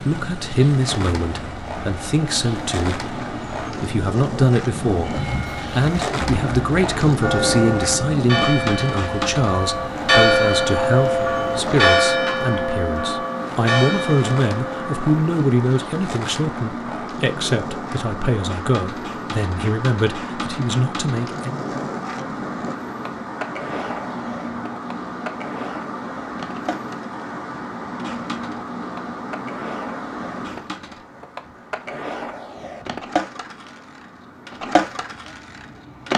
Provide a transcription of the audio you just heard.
Look at him this moment, and think so too, if you have not done it before. And we have the great comfort of seeing decided improvement in Uncle Charles, both as to health, spirits, and appearance. I'm one of those men of whom nobody knows anything certain, except that I pay as I go. Then he remembered that he was not to make any...